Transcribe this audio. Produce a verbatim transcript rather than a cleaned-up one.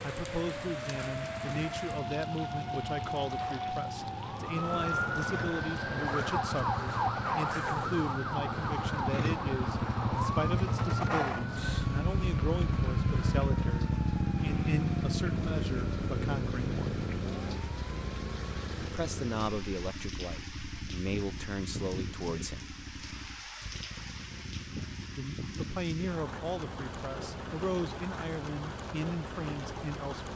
I propose to examine the nature of that movement which I call the free press, to analyze the disabilities under which it suffers, and to conclude with my conviction that it is, in spite of its disabilities, not only a growing force but a salutary one, and in a certain measure a conquering one. Press the knob of the electric light, and Mabel turned slowly towards him. The, the pioneer of all the free press arose in Ireland and in France and elsewhere.